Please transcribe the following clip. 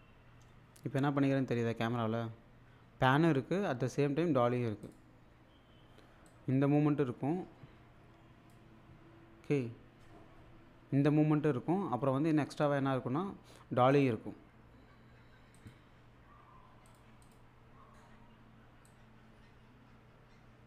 இப்போ என்ன பண்ணிக்கிறேன்னு தெரியுதா கேமராவில்? பேனும் இருக்குது, அட் த சேம் டைம் டாலியும் இருக்குது. இந்த மூமெண்ட்டும் இருக்கும், ஓகே, இந்த மூமெண்ட்டும் இருக்கும். அப்புறம் வந்து இன்னும் எக்ஸ்ட்ராவாக என்ன இருக்குன்னா டாலியும் இருக்கும்.